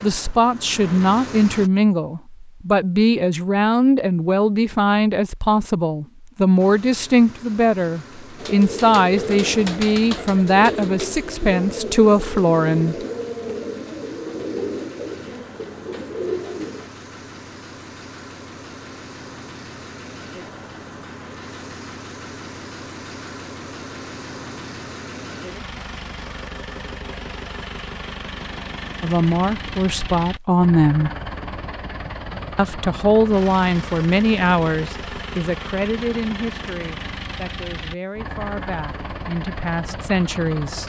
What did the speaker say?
The spots should not intermingle, but be as round and well defined as possible, the more distinct the better. In size they should be from that of a sixpence to a florin. Of a mark or spot on them. Enough to hold the line for many hours is accredited in history that goes very far back into past centuries.